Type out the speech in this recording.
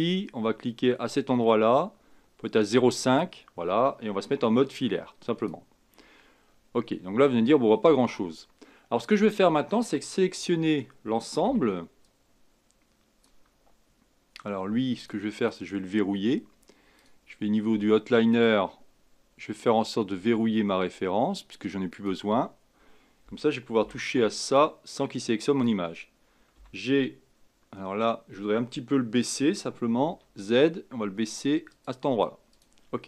On va cliquer à cet endroit-là, peut-être à 0,5, voilà, et on va se mettre en mode filaire, tout simplement. Ok, donc là, vous allez me dire, bon, on ne voit pas grand-chose. Alors, ce que je vais faire maintenant, c'est sélectionner l'ensemble. Alors, lui, ce que je vais faire, c'est que je vais le verrouiller. Je vais au niveau du outliner, je vais faire en sorte de verrouiller ma référence, puisque j'en ai plus besoin. Comme ça, je vais pouvoir toucher à ça sans qu'il sélectionne mon image. Alors là, je voudrais un petit peu le baisser, simplement. Z, on va le baisser à cet endroit-là. Ok.